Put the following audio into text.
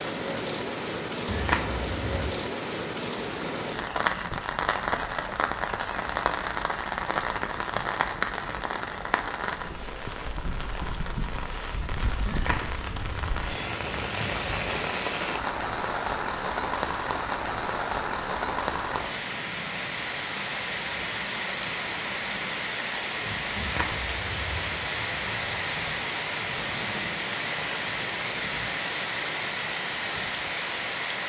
(no speech)